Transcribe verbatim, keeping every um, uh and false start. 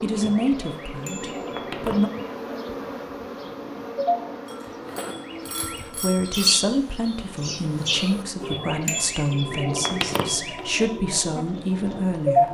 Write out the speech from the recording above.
It is a native plant, but not where it is so plentiful in the chinks of the granite stone fences, should be sown even earlier.